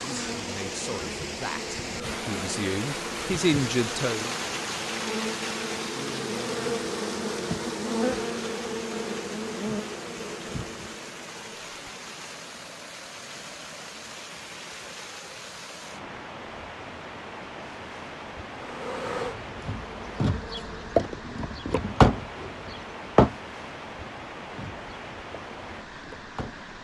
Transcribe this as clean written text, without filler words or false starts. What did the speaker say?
Sorry for that, he resumed, his injured tone.